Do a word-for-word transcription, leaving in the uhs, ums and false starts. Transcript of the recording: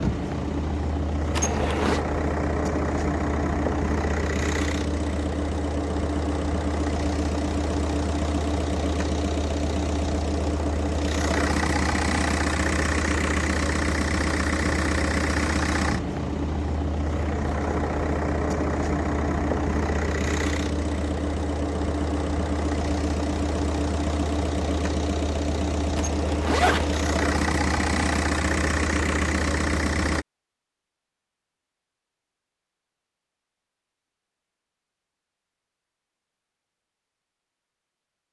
(no speech)